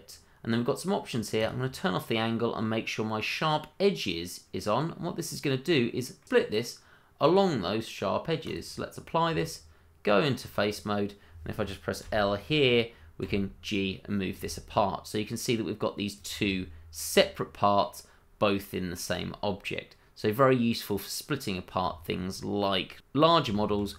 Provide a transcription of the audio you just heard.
And then we've got some options here. I'm going to turn off the angle and make sure my sharp edges is on. And what this is going to do is split this along those sharp edges. So let's apply this, go into face mode, and if I just press L here, we can G and move this apart. So you can see that we've got these two separate parts, both in the same object. So very useful for splitting apart things like larger models